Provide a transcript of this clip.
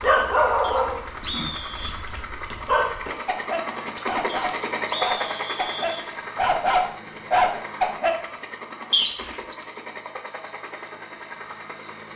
(no speech)